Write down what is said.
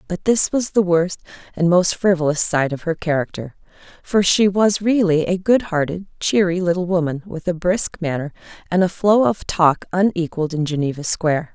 But this was the worst and most frivolous side of her character, for she was really a good-hearted, cheery little woman with a brisk manner and a flow of talk unequaled in Geneva Square.